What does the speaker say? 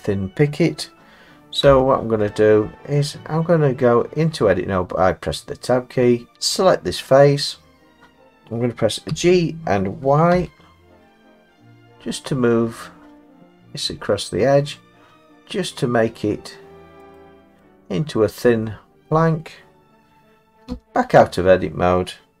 thin picket. So what I'm going to do is I'm going to go into edit now, but I press the tab key, select this face. I'm going to press G and Y just to move this across the edge, just to make it into a thin blank. Back out of edit mode,